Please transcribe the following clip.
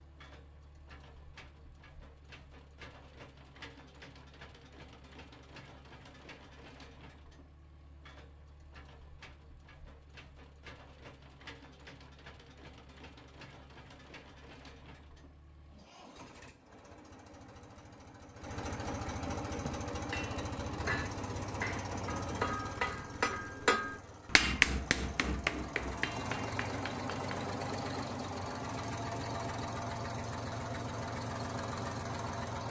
(no speech)